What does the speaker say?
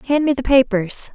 Hand me the papers.